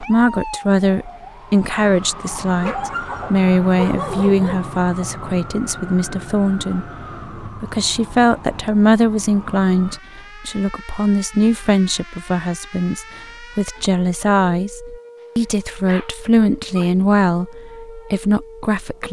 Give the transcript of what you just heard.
Margaret rather encouraged the slight, merry way of viewing her father's acquaintance with Mr. Thornton, because she felt that her mother was inclined to look upon this new friendship of her husband's with jealous eyes. Edith wrote fluently and well, if not graphically